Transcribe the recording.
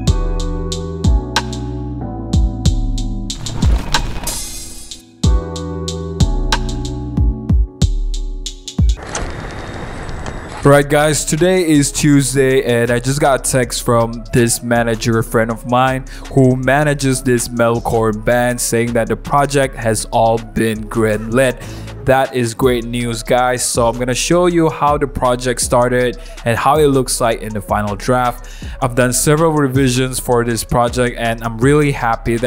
Right guys, today is Tuesday and I just got a text from this manager, a friend of mine who manages this metalcore band, saying that the project has all been greenlit. That is great news guys, so I'm gonna show you how the project started and how it looks like in the final draft. I've done several revisions for this project and I'm really happy that